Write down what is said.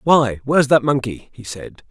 "Why, where's that monkey?" he said.